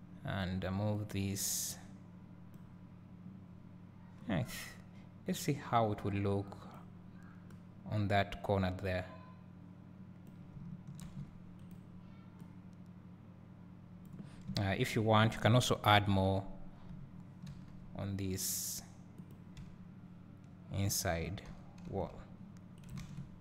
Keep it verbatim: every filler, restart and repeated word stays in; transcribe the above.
and move these. Let's see how it will look on that corner there. Uh, if you want, you can also add more on this inside wall.